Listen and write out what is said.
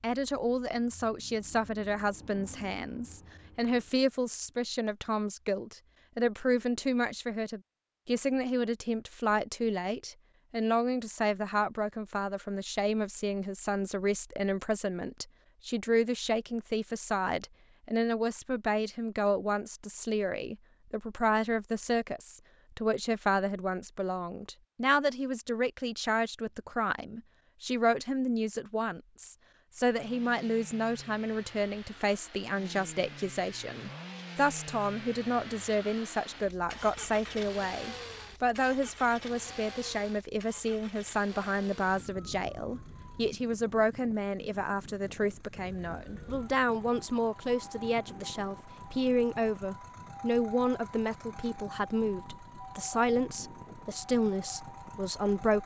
added to all the insults she had suffered at her husband's hands, and her fearful suspicion of Tom's guilt, it had proven too much for her to bear. Guessing that he would attempt flight too late, and longing to save the heartbroken father from the shame of seeing his son's arrest and imprisonment, she drew the shaking thief aside, and in a whisper bade him go at once to Sleary, the proprietor of the circus, to which her father had once belonged. Now that he was directly charged with the crime, she wrote him the news at once, so that he might lose no time in returning to face the unjust accusation. Thus Tom, who did not deserve any such good luck, got safely away, but though his father was spared the shame of ever seeing his son behind the bars of a jail, yet he was a broken man ever after the truth became known. Settled down once more close to the edge of the shelf, peering over. No one of the metal people had moved. The silence, the stillness, was unbroken.